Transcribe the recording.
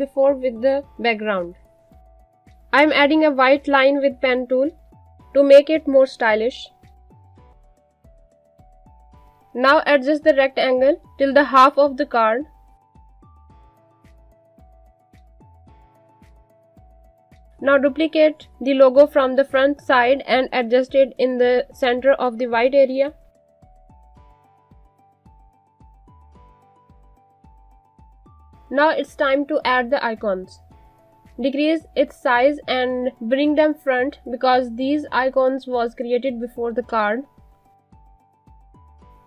before with the background. I am adding a white line with pen tool to make it more stylish. Now adjust the rectangle till the half of the card. Now duplicate the logo from the front side and adjust it in the center of the white area. Now it's time to add the icons. Decrease its size and bring them front because these icons was created before the card.